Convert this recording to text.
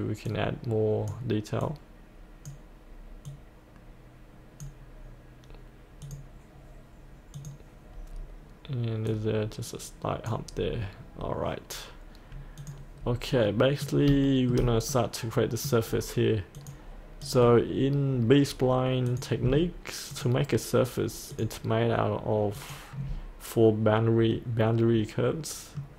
We can add more detail. And is there just a slight hump there? Alright. Okay, basically we're gonna start to create the surface here. So in B-spline techniques, to make a surface, it's made out of 4 boundary curves.